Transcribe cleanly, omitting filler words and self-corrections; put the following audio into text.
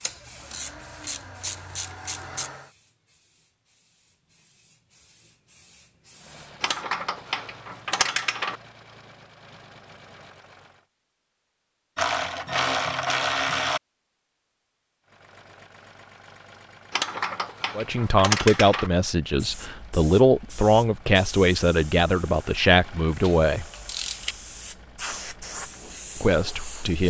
Watching Tom click out the messages, the little throng of castaways that had gathered about the shack moved away. Quest to him.